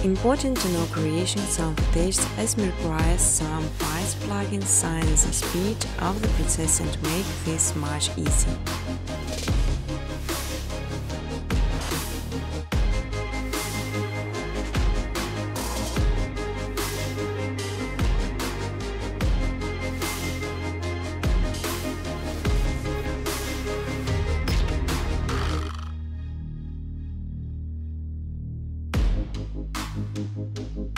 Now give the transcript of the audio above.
Important to know creation some footage as requires some Python plugins sign the speed of the processing to make this much easy.